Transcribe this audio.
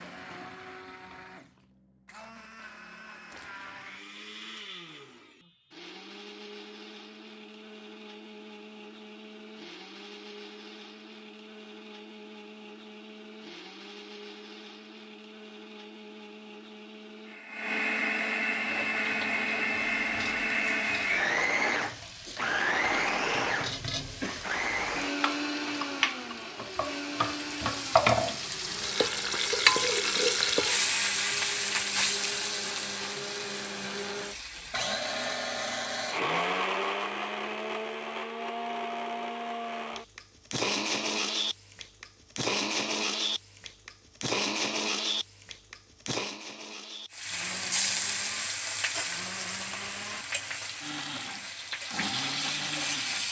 (no speech)